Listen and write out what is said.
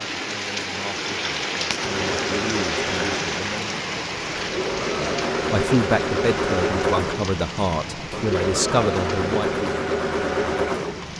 I threw back the bedclothes to uncover the heart when I discovered on her white